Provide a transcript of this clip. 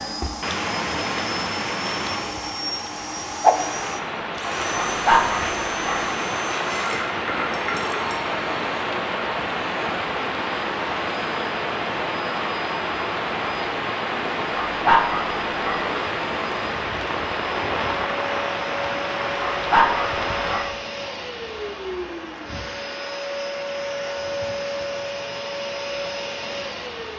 (no speech)